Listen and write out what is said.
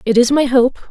It is my hope